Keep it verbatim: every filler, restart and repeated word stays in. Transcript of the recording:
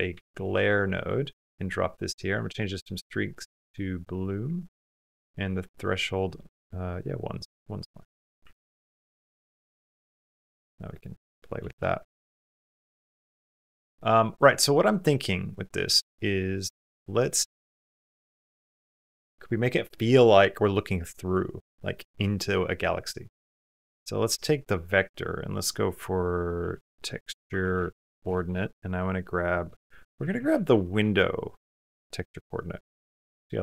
a glare node and drop this here. I'm going to change this from streaks to bloom. And the threshold, uh, yeah, one's, one's fine. Now we can play with that. Um, right, so what I'm thinking with this is, let's, could we make it feel like we're looking through, like into a galaxy? So let's take the vector and let's go for texture coordinate. And I want to grab, we're going to grab the window texture coordinate. Yeah,